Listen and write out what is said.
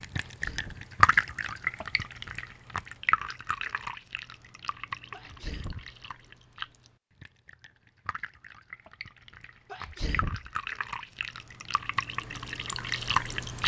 (no speech)